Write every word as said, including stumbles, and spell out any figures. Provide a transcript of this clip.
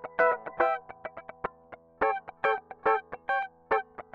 (no speech)